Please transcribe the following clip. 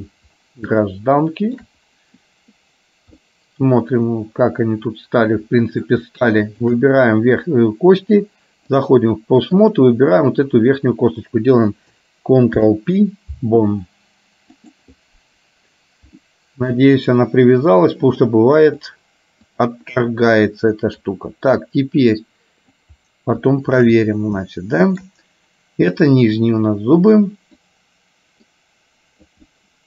гражданки. Смотрим, как они тут стали. В принципе, стали. Выбираем верхние кости. Заходим в просмотр. Выбираем вот эту верхнюю косточку. Делаем Ctrl-P. Bone. Надеюсь, она привязалась, потому что бывает отторгается эта штука. Так, теперь потом проверим, значит, да? Это нижние у нас зубы.